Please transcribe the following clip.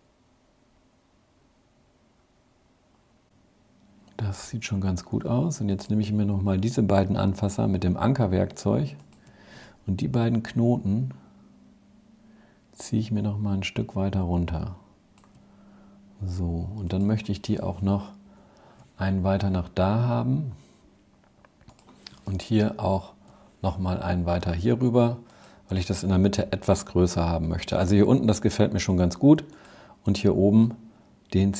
Das sieht schon ganz gut aus. Und jetzt nehme ich mir nochmal diese beiden Anfasser mit dem Ankerwerkzeug und die beiden Knoten ziehe ich mir nochmal ein Stück weiter runter. So, und dann möchte ich die auch noch einen weiter nach da haben und hier auch nochmal einen weiter hier rüber, weil ich das in der Mitte etwas größer haben möchte. Also hier unten, das gefällt mir schon ganz gut und hier oben, den